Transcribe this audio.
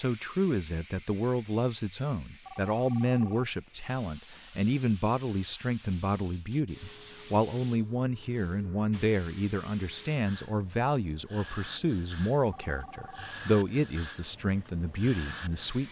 So true is it that the world loves its own, that all men worship talent, and even bodily strength and bodily beauty, while only one here and one there either understands or values or pursues moral character, though it is the strength and the beauty and the sweet